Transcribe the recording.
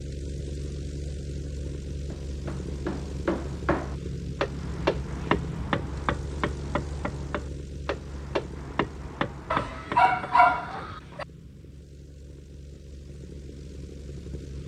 (no speech)